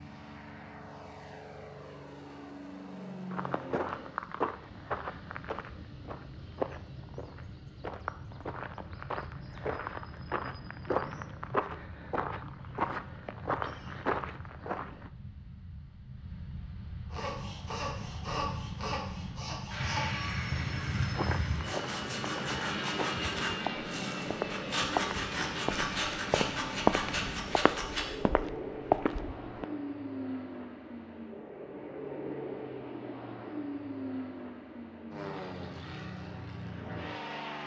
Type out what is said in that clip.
(no speech)